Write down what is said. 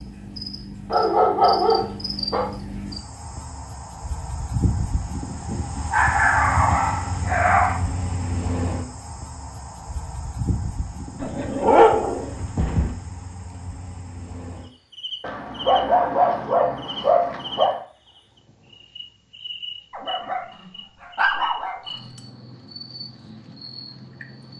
(no speech)